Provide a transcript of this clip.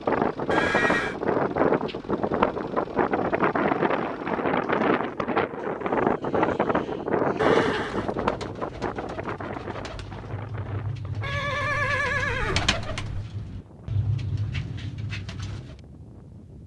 (no speech)